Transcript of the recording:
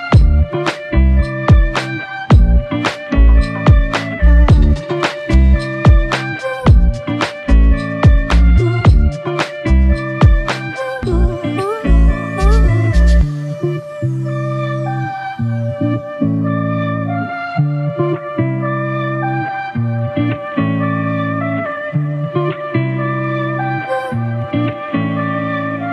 (no speech)